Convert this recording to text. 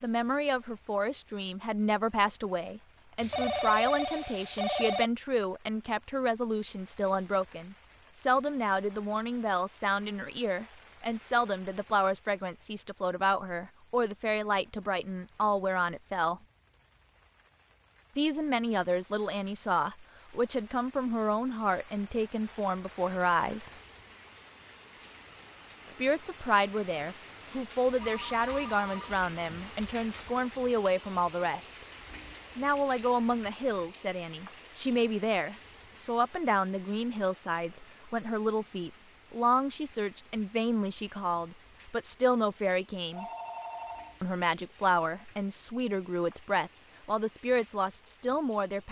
The memory of her forest dream had never passed away, and through trial and temptation she had been true and kept her resolution still unbroken. Seldom now did the warning bells sound in her ear, and seldom did the flower's fragrance cease to float about her, or the fairy light to brighten all whereon it fell. These and many others little Annie saw, which had come from her own heart and taken form before her eyes. Spirits of pride were there, who folded their shadowy garments round them, and turned scornfully away from all the rest. "Now will I go among the hills," said Annie. "She may be there." So up and down the green hillsides went her little feet. Long she searched and vainly she called, but still no fairy came. Her magic flower, and sweeter grew its breath, while the spirits lost still more their